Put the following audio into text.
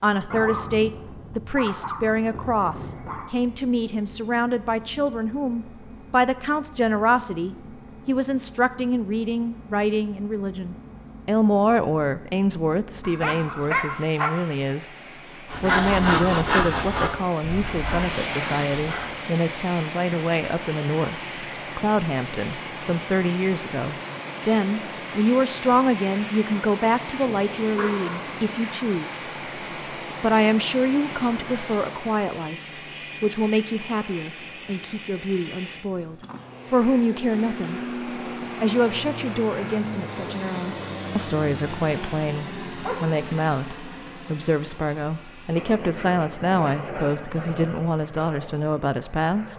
On a third estate, the priest, bearing a cross, came to meet him surrounded by children whom, by the Count's generosity, he was instructing in reading, writing, and religion. Aylmore, or Ainsworth, Stephen Ainsworth, his name really is, was a man who ran a sort of what they call a mutual benefit society in a town right away up in the north, Cloudhampton, some 30 years ago. Then, when you are strong again, you can go back to the life you are leading, if you choose. But I am sure you will come to prefer a quiet life, which will make you happier and keep your beauty unspoiled, for whom you care nothing, as you have shut your door against him at such an hour. All stories are quite plain when they come out, observed Spargo, and he kept his silence now, I suppose, because he didn't want his daughters to know about his past.